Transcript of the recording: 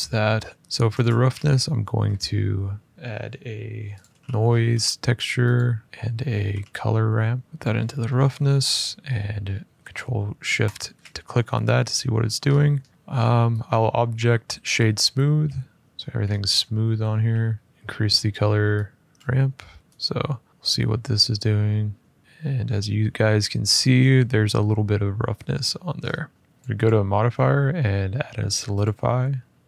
that. So for the roughness, I'm going to add a noise texture and a color ramp. Put that into the roughness and Control Shift to click on that to see what it's doing. I'll object shade smooth, so everything's smooth on here. Increase the color ramp, so we'll see what this is doing. And as you guys can see, there's a little bit of roughness on there. We go to a modifier and add a solidify.